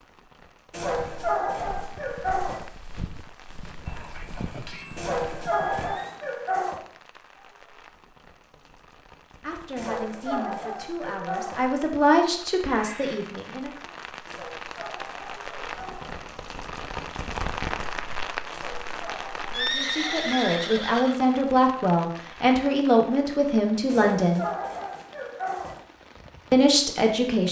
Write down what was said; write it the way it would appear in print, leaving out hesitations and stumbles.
After having seen her for 2 hours, I was obliged to pass the evening in a was her secret marriage with Alexander Blackwell and her elopement with him to London. Finished education.